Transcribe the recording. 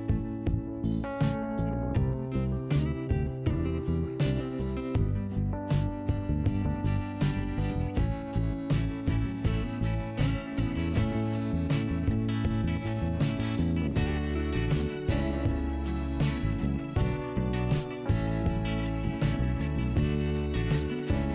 (no speech)